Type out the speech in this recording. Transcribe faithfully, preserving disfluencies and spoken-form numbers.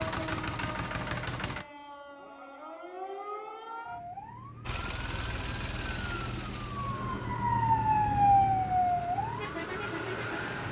(no speech)